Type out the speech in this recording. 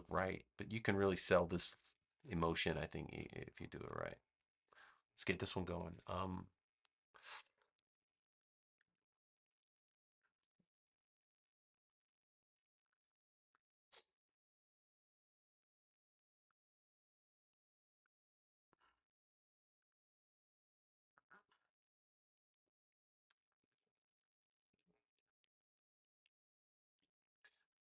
right, but you can really sell this emotion, I think, if you do it right. Let's get this one going.